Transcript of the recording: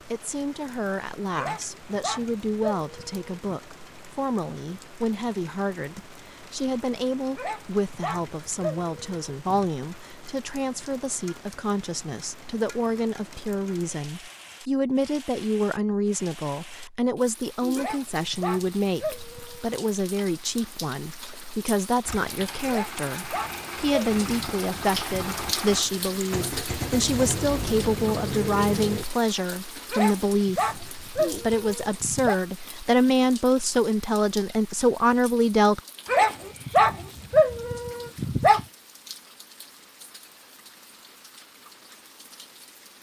It seemed to her at last that she would do well to take a book. Formerly, when heavy-hearted, she had been able, with the help of some well-chosen volume, to transfer the seat of consciousness to the organ of pure reason. You admitted that you were unreasonable, and it was the only concession you would make. But it was a very cheap one, because that's not your character. He had been deeply affected, this she believed, and she was still capable of deriving pleasure from the belief. But it was absurd that a man both so intelligent and so honorably dealt